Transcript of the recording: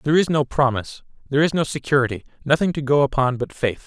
There is no promise. There is no security, nothing to go upon but faith.